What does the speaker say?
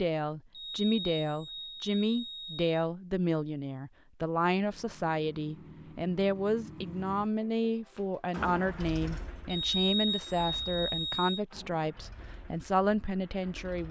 Dale, Jimmie Dale the millionaire, the lion of society, and there was ignominy for an honored name, and shame and disaster and convict stripes and sullen penitentiary